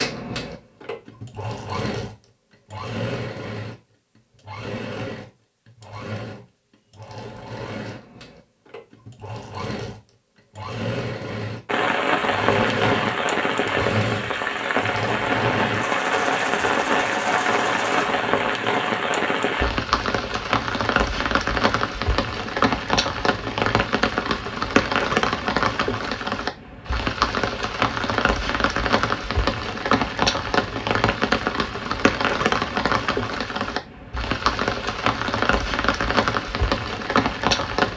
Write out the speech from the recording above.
(no speech)